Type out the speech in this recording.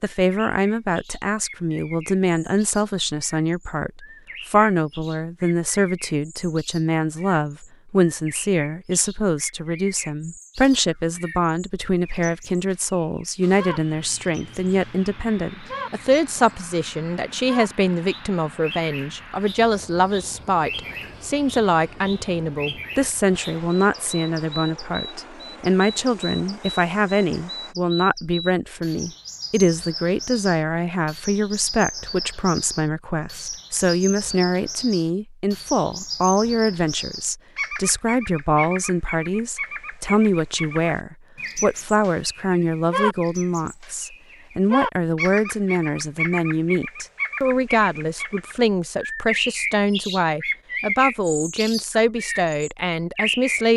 The favor I am about to ask from you will demand unselfishness on your part, far nobler than the servitude to which a man's love, when sincere, is supposed to reduce him. Friendship is the bond between a pair of kindred souls, united in their strength and yet independent. A third supposition, that she has been the victim of revenge, of a jealous lover's spite, seems alike untenable. This century will not see another Bonaparte, and my children, if I have any, will not be rent from me. It is the great desire I have for your respect which prompts my request. So you must narrate to me, in full, all your adventures. Describe your balls and parties. Tell me what you wear, what flowers crown your lovely golden locks, and what are the words and manners of the men you meet. Or regardless would fling such precious stones away, above all gems so bestowed, and as misleading